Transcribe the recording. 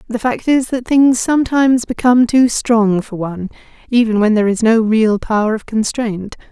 The fact is that things sometimes become too strong for one, even when there is no real power of constraint.